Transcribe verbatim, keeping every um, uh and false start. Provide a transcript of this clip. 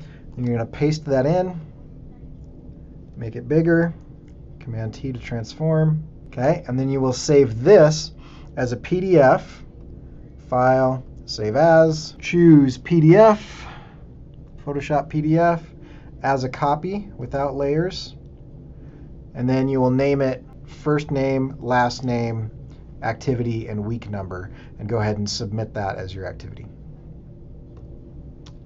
And you're going to paste that in, make it bigger, Command T to transform. Okay, and then you will save this as a P D F, File, Save As, choose P D F, Photoshop P D F, as a copy without layers, and then you will name it first name, last name, activity, and week number, and go ahead and submit that as your activity.